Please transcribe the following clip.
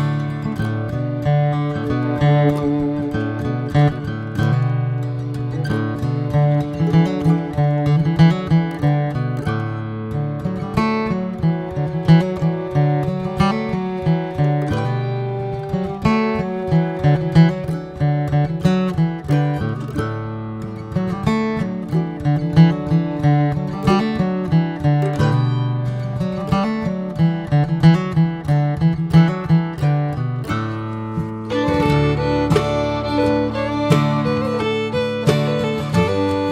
(no speech)